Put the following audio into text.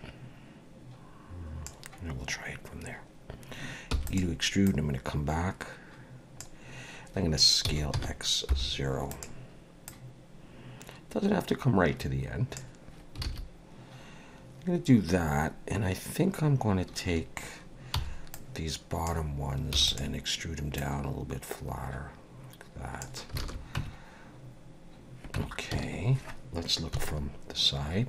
And we'll try it from there. E to extrude, I'm going to come back. I'm going to scale X0. Doesn't have to come right to the end. I'm going to do that, and I think I'm going to take these bottom ones and extrude them down a little bit flatter, like that. Okay, let's look from the side.